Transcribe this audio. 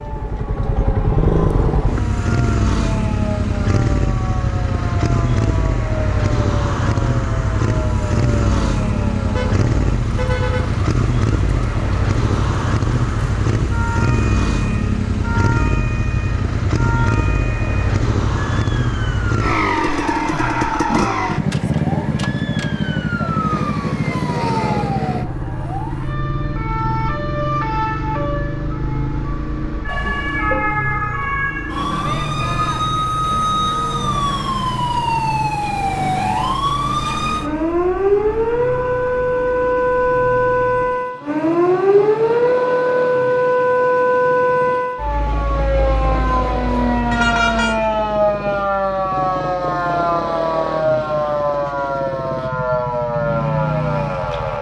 (no speech)